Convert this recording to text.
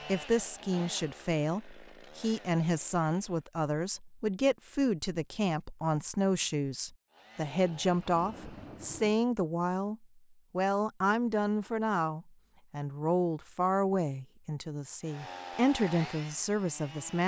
If this scheme should fail, he and his sons, with others, would get food to the camp on snowshoes. The head jumped off, saying the while, "Well, I'm done for now," and rolled far away into the sea. Entered into the service of this man